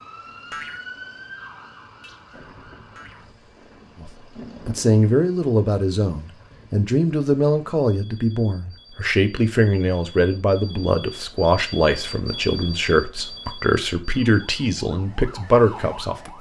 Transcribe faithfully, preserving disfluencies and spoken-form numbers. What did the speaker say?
but saying very little about his own, and dreamed of the Melancolia to be born. Her shapely fingernails reddened by the blood of squashed lice from the children's shirts. Doctor Sir Peter Teasel and picked buttercups off the